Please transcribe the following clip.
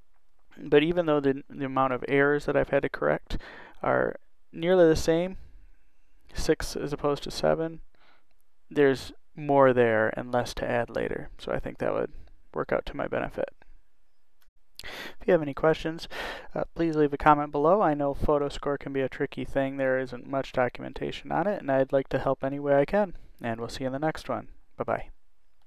But even though the amount of errors that I've had to correct are nearly the same, 6 as opposed to 7, there's more there and less to add later. So I think that would work out to my benefit. If you have any questions, please leave a comment below. I know PhotoScore can be a tricky thing. There isn't much documentation on it, and I'd like to help any way I can. And we'll see you in the next one. Bye-bye.